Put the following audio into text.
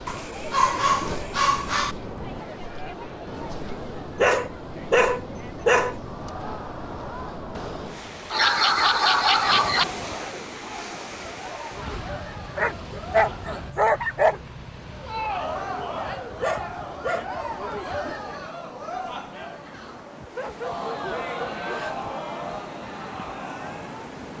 (no speech)